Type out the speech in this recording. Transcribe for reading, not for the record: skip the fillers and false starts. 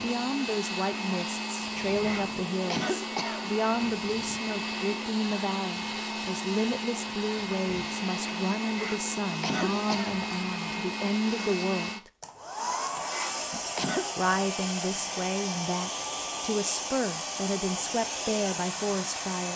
Beyond those white mists trailing up the hills, beyond the blue smoke drifting in the valley, those limitless blue waves must run under the sun on and on to the end of the world, writhing this way and that to a spur that had been swept bare by forest fire.